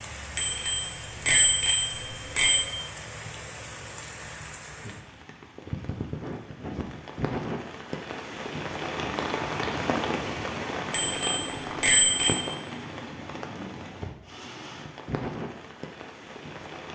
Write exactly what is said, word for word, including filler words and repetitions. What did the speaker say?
(no speech)